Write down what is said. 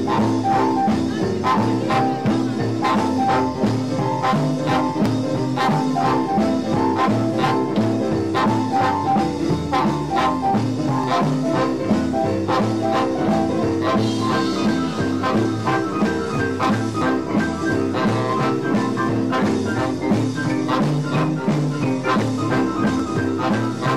(no speech)